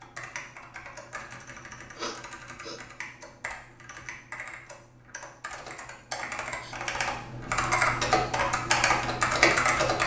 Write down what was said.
(no speech)